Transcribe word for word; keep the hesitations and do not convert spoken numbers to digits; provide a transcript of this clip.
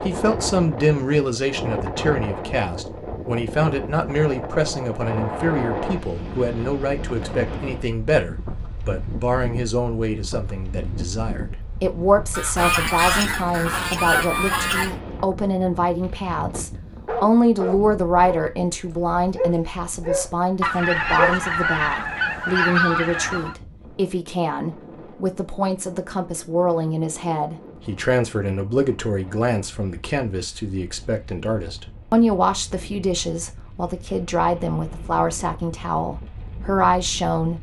He felt some dim realization of the tyranny of caste when he found it not merely pressing upon an inferior people who had no right to expect anything better, but barring his own way to something that he desired. It warps itself a thousand times about what look to be open and inviting paths, only to lure the rider into blind and impassable spine-defended bottoms of the bag, leaving him to retreat, if he can, with the points of the compass whirling in his head. He transferred an obligatory glance from the canvas to the expectant artist. Sonia washed the few dishes while the kid dried them with the flour-sacking towel. Her eyes shone,